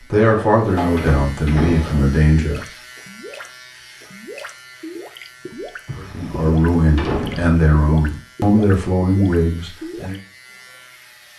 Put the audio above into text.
They are farther, no doubt, than we from the danger. Our ruin and their own, from their flowing waves.